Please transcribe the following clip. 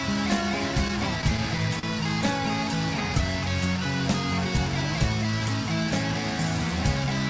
(no speech)